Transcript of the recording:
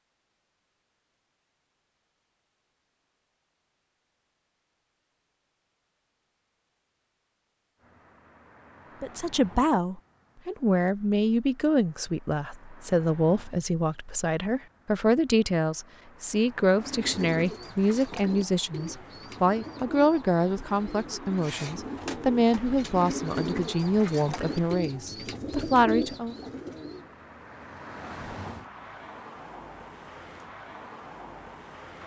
But such a bow! "And where may you be going, sweet lass?" said the Wolf, as he walked beside her. For further details, see Grove's Dictionary, Music and Musicians, by "A girl regards with complex emotions the man who has blossomed under the genial warmth of her rays." The flattery to